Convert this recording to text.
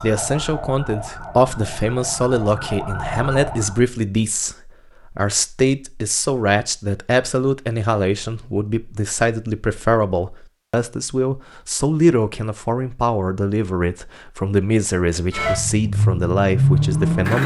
The essential content of the famous soliloquy in Hamlet is briefly this: our state is so wretched that absolute annihilation would be decidedly preferable. Justice will, so little can a foreign power deliver it from the miseries which proceed from the life which is the phenomenon